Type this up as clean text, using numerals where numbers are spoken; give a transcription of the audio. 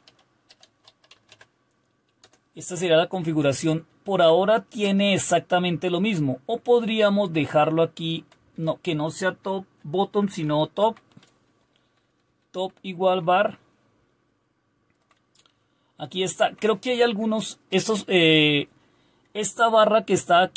Esta sería la configuración. Por ahora tiene exactamente lo mismo. O podríamos dejarlo aquí, que no sea top bottom, sino top. Top igual bar. Aquí está. Creo que hay algunos. Esta barra que está aquí.